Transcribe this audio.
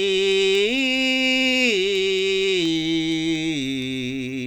(no speech)